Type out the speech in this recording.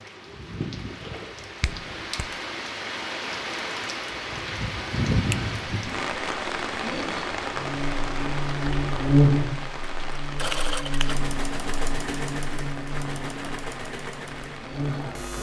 (no speech)